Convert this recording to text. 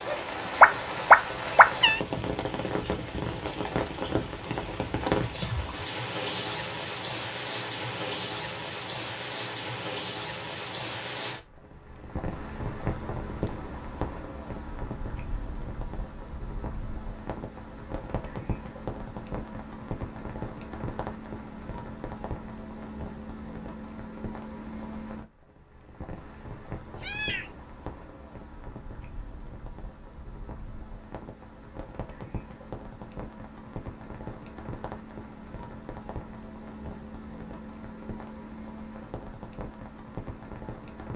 (no speech)